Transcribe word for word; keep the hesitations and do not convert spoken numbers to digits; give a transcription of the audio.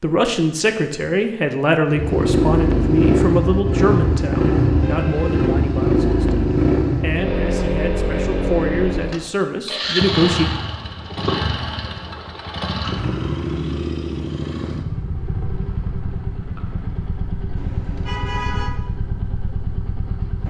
The Russian secretary had latterly corresponded with me from a little German town, not more than ninety miles distant, and as he had special couriers at his service, the negotiation...